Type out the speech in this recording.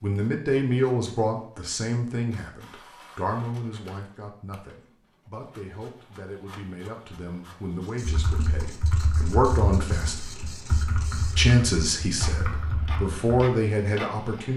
When the midday meal was brought, the same thing happened. Garmo and his wife got nothing, but they hoped that it would be made up to them when the wages were paid, and worked on fasting. Chances, he said, before they had had opportunity